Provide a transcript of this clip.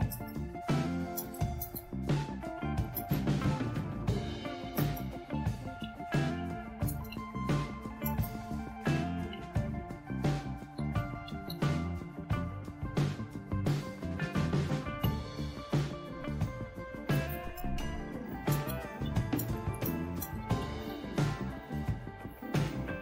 (no speech)